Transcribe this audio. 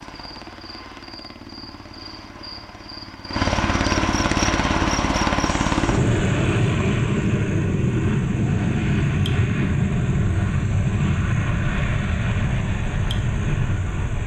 (no speech)